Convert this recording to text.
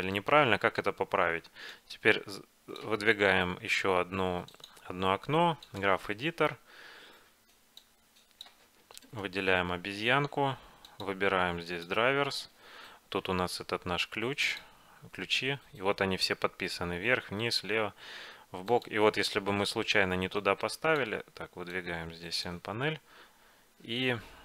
неправильно, как это поправить. Теперь выдвигаем еще одно окно, Graph Editor. Выделяем обезьянку, выбираем здесь Drivers. Тут у нас этот наш ключи. И вот они все подписаны вверх, вниз, влево, вбок. И вот если бы мы случайно не туда поставили, так, выдвигаем здесь N-панель. И